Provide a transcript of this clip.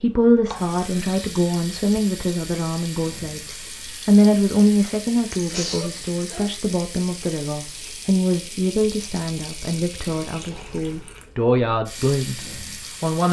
He pulled this hard and tried to go on, swimming with his other arm in both legs. And then it was only a second or two before his toes touched the bottom of the river, and he was able to stand up and lift her out of the pool. Dooryard blinked. On one